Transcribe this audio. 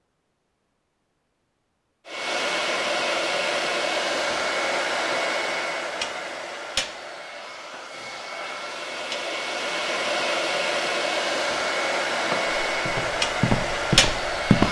(no speech)